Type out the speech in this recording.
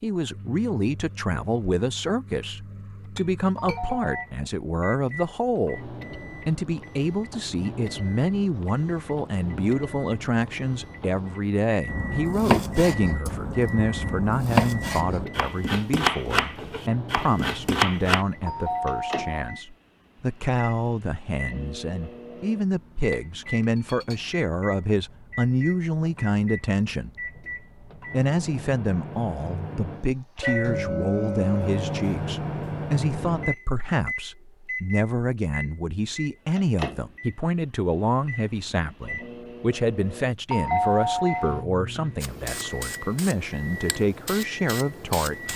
He was really to travel with a circus, to become a part, as it were, of the whole, and to be able to see its many wonderful and beautiful attractions every day. He wrote, begging her forgiveness for not having thought of everything before, and promised to come down at the first chance. The cow, the hens, and even the pigs came in for a share of his unusually kind attention. And as he fed them all, the big tears rolled down his cheeks, as he thought that perhaps never again would he see any of them. He pointed to a long, heavy sapling, which had been fetched in for a sleeper or something of that sort. Permission to take her share of tart